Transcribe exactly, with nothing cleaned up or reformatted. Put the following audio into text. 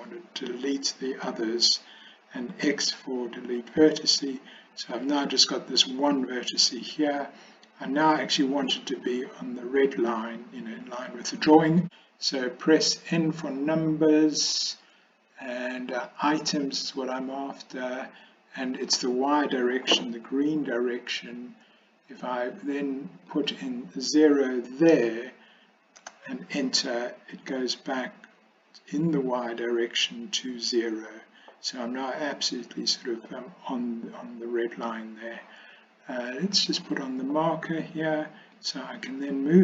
to delete the others, and X for delete vertice. So I've now just got this one vertice here. I now actually want it to be on the red line, you know, in line with the drawing. So press N for numbers, and uh, items is what I'm after, and it's the Y direction, the green direction. If I then put in zero there and enter, it goes back in the Y direction to zero. So I'm now absolutely sort of um, on, on the red line there. Uh, let's just put on the marker here, so I can then move